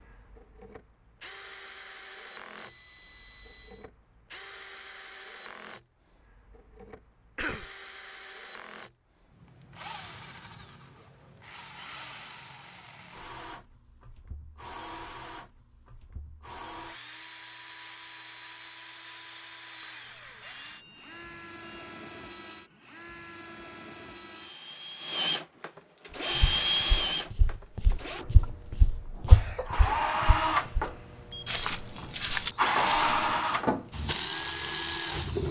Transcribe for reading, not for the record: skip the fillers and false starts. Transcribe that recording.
(no speech)